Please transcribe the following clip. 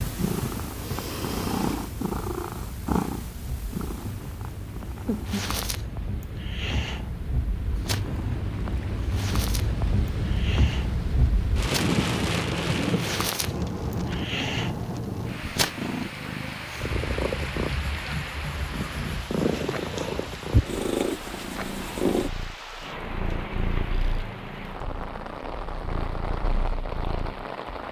(no speech)